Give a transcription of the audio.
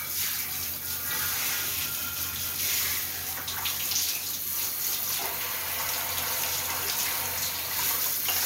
(no speech)